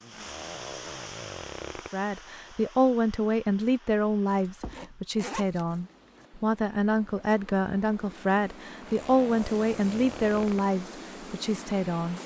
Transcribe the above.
Fred, they all went away and lived their own lives, but she stayed on. Mother and Uncle Edgar and Uncle Fred, they all went away and lived their own lives, but she stayed on.